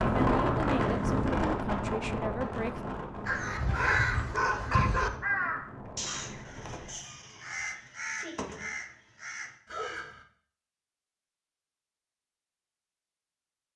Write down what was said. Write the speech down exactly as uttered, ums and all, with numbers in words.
Even the natives of the whole country should ever break them.